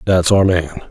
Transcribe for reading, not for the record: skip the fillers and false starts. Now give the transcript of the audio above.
That's our man.